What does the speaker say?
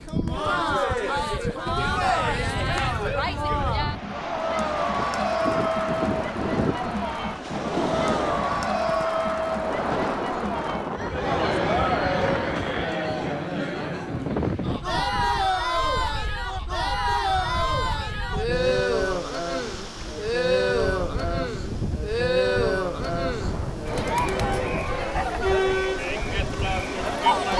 Come on!